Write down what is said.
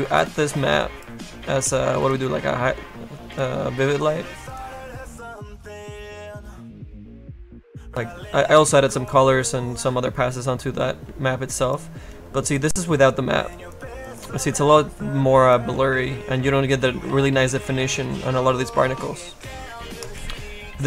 Add this map as what do we do, like a vivid light. Like I also added some colors and some other passes onto that map itself. But see, this is without the map. See, it's a lot more blurry, and you don't get the really nice definition on a lot of these barnacles.